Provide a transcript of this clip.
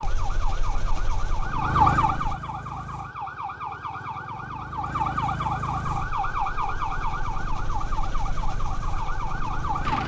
(no speech)